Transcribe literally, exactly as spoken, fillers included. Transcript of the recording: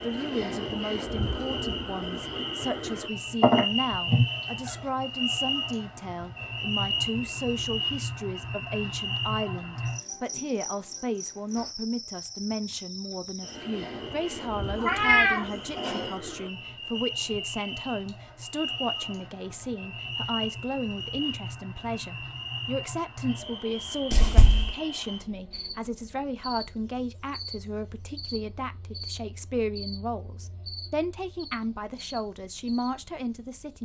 The ruins of the most important ones, such as we see them now, are described in some detail in my two social histories of ancient Ireland, but here our space will not permit us to mention more than a few. Grace Harlow, attired in her gypsy costume for which she had sent home, stood watching the gay scene, her eyes glowing with interest and pleasure. Your acceptance will be a source of gratification to me, as it is very hard to engage actors who are particularly adapted to Shakespearean roles. Then taking Anne by the shoulders, she marched her into the sitting